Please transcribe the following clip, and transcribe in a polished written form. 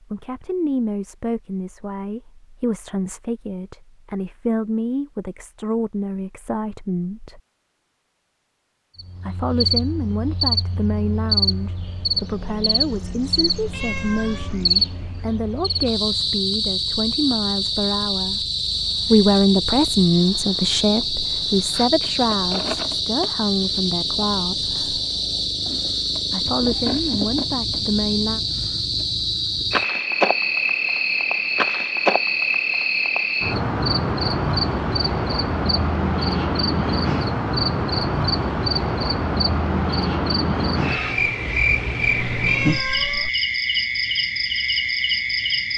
When Captain Nemo spoke in this way, he was transfigured, and he filled me with extraordinary excitement. I followed him and went back to the main lounge. The propeller was instantly set in motion, and the log gave us speed at 20 miles per hour. We were in the presence of the ship, whose severed shrouds still hung from their cloth. I followed him and went back to the main lounge.